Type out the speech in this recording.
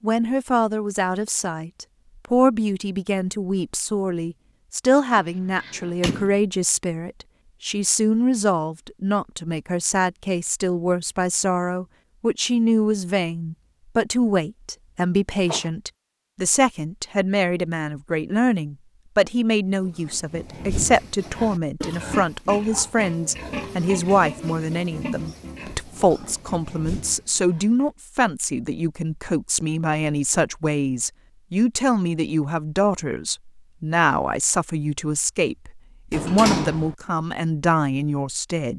When her father was out of sight, poor Beauty began to weep sorely. Still having naturally a courageous spirit, she soon resolved not to make her sad case still worse by sorrow, which she knew was vain, but to wait and be patient. The second had married a man of great learning, but he made no use of it, except to torment and affront all his friends, and his wife more than any of them. False compliments, so do not fancy that you can coax me by any such ways. You tell me that you have daughters. Now I suffer you to escape, if one of them will come and die in your stead.